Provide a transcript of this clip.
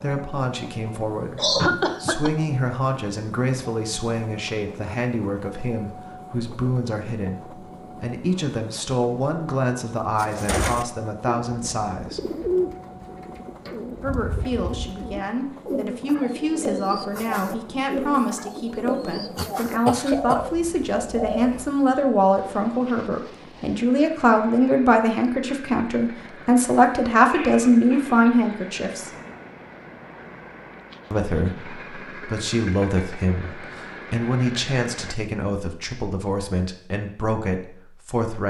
Thereupon she came forward, swinging her haunches and gracefully swaying a shape the handiwork of him whose boons are hidden, and each of them stole one glance of the eyes that cost them 1,000 sighs. Herbert feels, she began, that if you refuse his offer now, he can't promise to keep it open. Then Allison thoughtfully suggested a handsome leather wallet for Uncle Herbert, and Julia Cloud lingered by the handkerchief counter and selected 6 new fine handkerchiefs. With her, but she loatheth him, and when he chanced to take an oath of triple divorcement and broke it, forthright